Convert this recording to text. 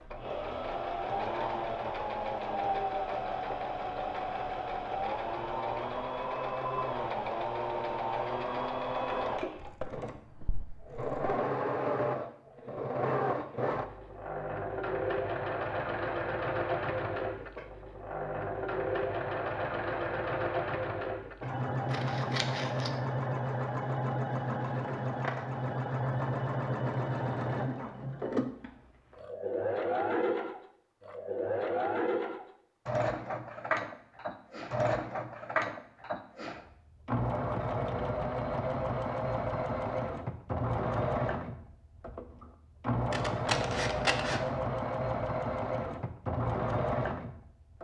(no speech)